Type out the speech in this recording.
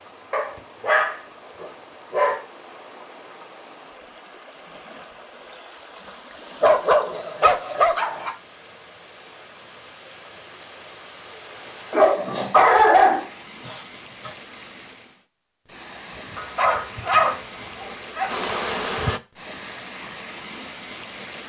(no speech)